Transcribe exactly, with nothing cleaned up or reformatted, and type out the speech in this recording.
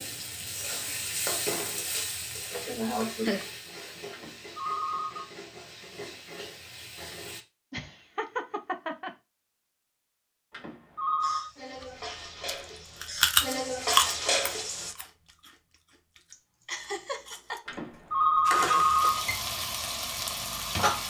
Ah.